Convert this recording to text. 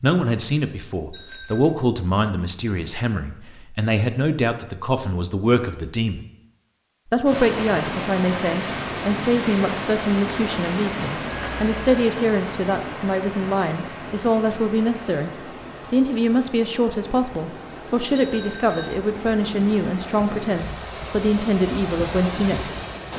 No one had seen it before. They all called to mind the mysterious hammering, and they had no doubt that the coffin was the work of the demon. That will break the ice, as I may say, and save me much circumlocution and reasoning, and a steady adherence to that my written line is all that will be necessary. The interview must be as short as possible, for should it be discovered, it would furnish a new and strong pretence for the intended evil of Wednesday next.